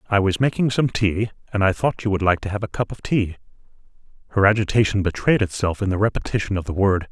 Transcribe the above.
I was making some tea, and I thought you would like to have a cup of tea." Her agitation betrayed itself in the repetition of the word.